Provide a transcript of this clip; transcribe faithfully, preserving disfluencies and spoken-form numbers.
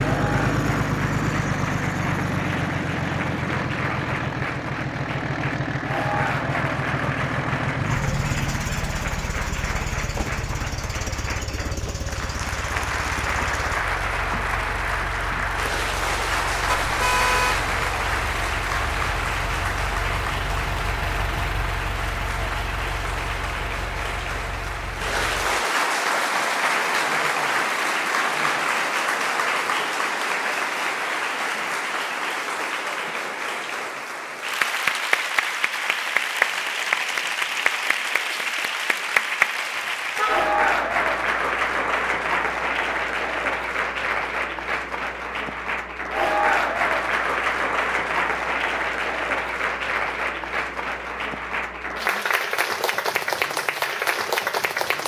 (no speech)